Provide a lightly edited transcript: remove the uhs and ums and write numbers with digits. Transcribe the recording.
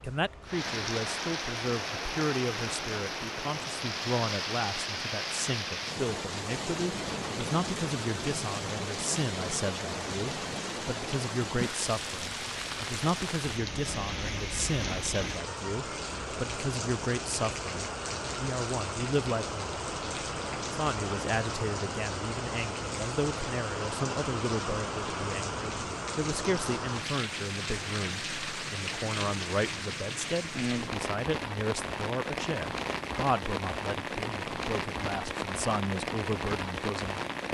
Can that creature who has still preserved the purity of her spirit be consciously drawn at last into that sink of filth and iniquity? It was not because of your dishonor and your sin I said that of you, but because of your great suffering. It was not because of your dishonor and your sin I said that of you, but because of your great suffering. We are one. We live like one. Sonia was agitated again, even angry, as though a canary or some other little bird were to be angry. There was scarcely any furniture in the big room. In the corner on the right was a bedstead, and beside it, nearest the door, a chair. God will not let it be, broke at last from Sonia's overburdened bosom.